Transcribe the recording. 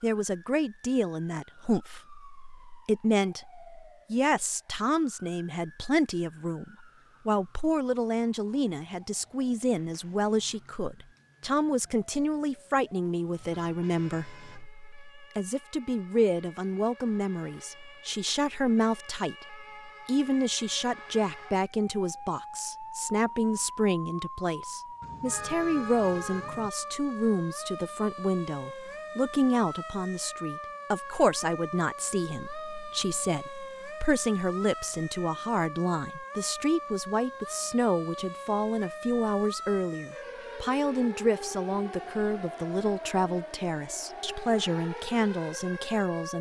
There was a great deal in that humph. It meant, yes, Tom's name had plenty of room, while poor little Angelina had to squeeze in as well as she could. Tom was continually frightening me with it, I remember. As if to be rid of unwelcome memories, she shut her mouth tight, even as she shut Jack back into his box, snapping the spring into place. Miss Terry rose and crossed 2 rooms to the front window, looking out upon the street. Of course I would not see him, she said, pursing her lips into a hard line. The street was white with snow which had fallen a few hours earlier, piled in drifts along the curb of the little traveled terrace. Pleasure and candles and carols and